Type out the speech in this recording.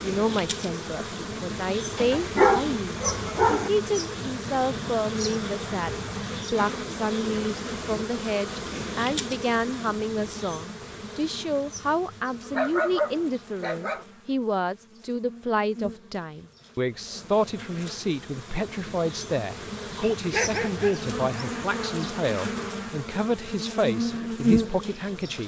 You know my temper. What I say, I mean. He seated himself firmly in the saddle, plucked some leaves from the hedge, and began humming a song to show how absolutely indifferent he was to the flight of time. Wiggs started from his seat with a petrified stare, caught his second daughter by her flaxen tail, and covered his face with his pocket handkerchief.